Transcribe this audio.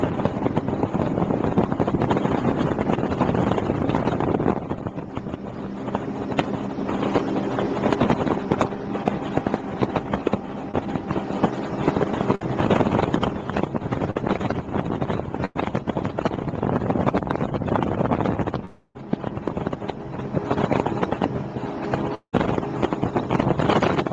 (no speech)